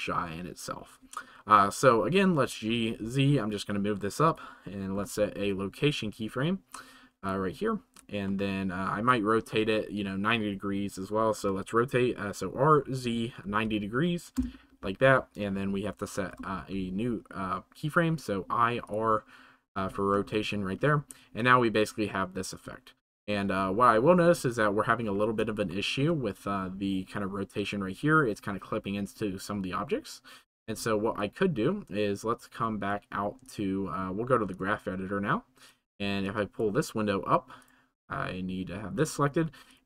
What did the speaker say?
shy in itself. So again, let's GZ. I'm just going to move this up, and let's set a location keyframe right here. And then I might rotate it, 90 degrees as well. So let's rotate. So RZ 90 degrees like that. And then we have to set a new keyframe. So IR for rotation right there. And now we basically have this effect. And what I will notice is that we're having a little bit of an issue with the kind of rotation right here. It's kind of clipping into some of the objects. And so what I could do is let's come back out to, we'll go to the graph editor now. And if I pull this window up, I need to have this selected.